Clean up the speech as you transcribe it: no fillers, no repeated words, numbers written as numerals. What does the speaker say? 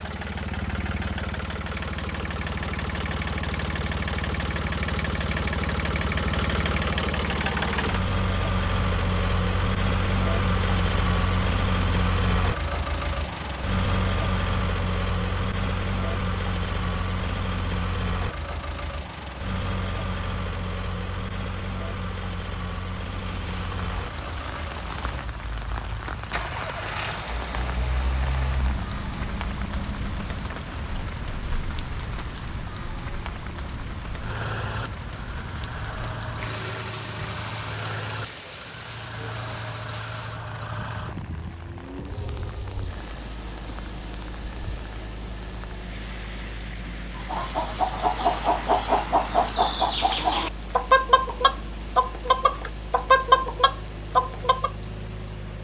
(no speech)